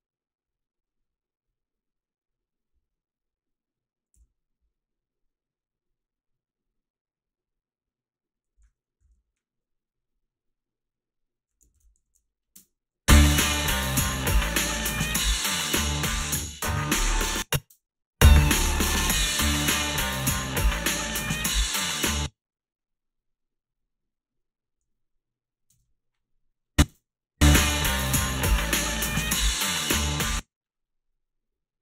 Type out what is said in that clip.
(no speech)